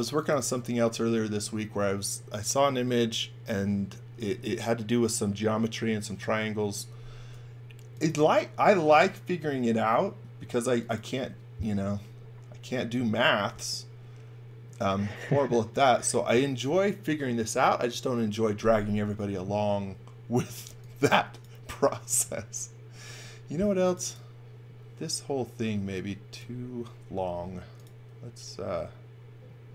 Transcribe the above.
I was working on something else earlier this week where I saw an image and it had to do with some geometry and some triangles. I like figuring it out because I can't, I can't do maths. Horrible at that. So I enjoy figuring this out. I just don't enjoy dragging everybody along with that process. You know what else? This whole thing may be too long. Let's